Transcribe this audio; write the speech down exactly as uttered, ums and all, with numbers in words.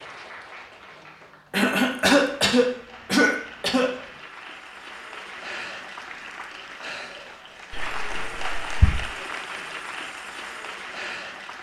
(no speech)